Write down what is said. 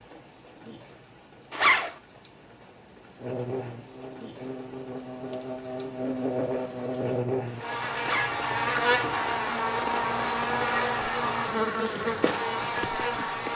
(no speech)